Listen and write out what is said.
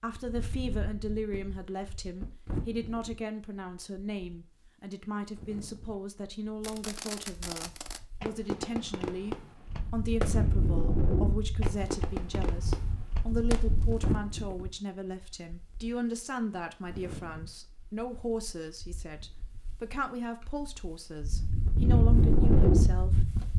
After the fever and delirium had left him, he did not again pronounce her name, and it might have been supposed that he no longer thought of her. Was it intentionally? On the inseparable, of which Cosette had been jealous, on the little portmanteau which never left him. Do you understand that, my dear Franz? No horses, he said. But can't we have post horses? He no longer knew himself.